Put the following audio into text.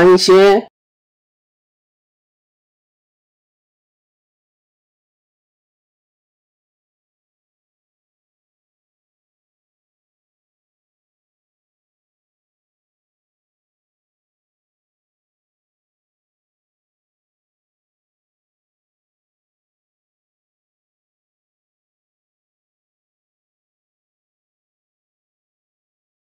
一些